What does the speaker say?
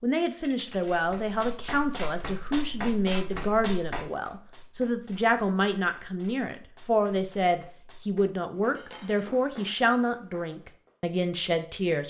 When they had finished their well, they held a council as to who should be made the guardian of the well, so that the Jackal might not come near it. For, they said, he would not work, therefore he shall not drink. Again shed tears.